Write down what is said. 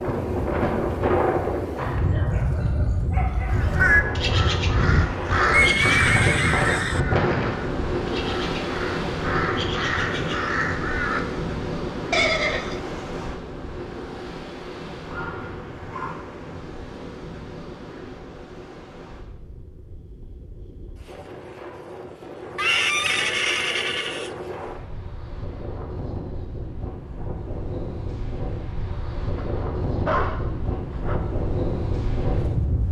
(no speech)